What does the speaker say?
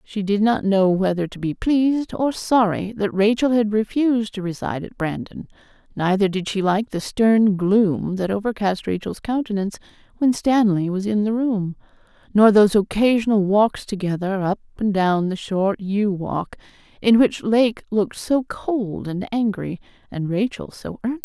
She did not know whether to be pleased or sorry that Rachel had refused to reside at Brandon. Neither did she like the stern gloom that overcast Rachel's countenance when Stanley was in the room, nor those occasional walks together up and down the short yew-walk, in which Lake looked so cold and angry, and Rachel so earnest.